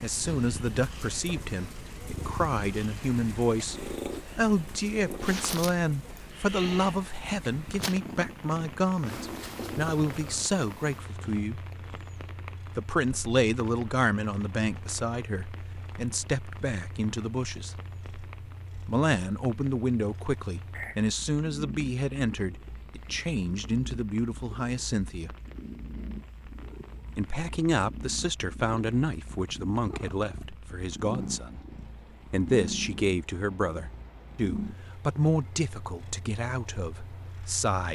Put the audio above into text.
As soon as the duck perceived him, it cried in a human voice, "Oh dear Prince Milan, for the love of heaven, give me back my garment, and I will be so grateful to you." The prince laid the little garment on the bank beside her, and stepped back into the bushes. Milan opened the window quickly, and as soon as the bee had entered, it changed into the beautiful Hyacinthia. In packing up, the sister found a knife which the monk had left for his godson, and this she gave to her brother, but more difficult to get out of, sighed